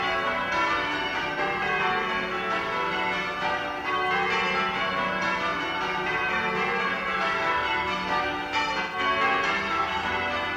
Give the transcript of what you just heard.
(no speech)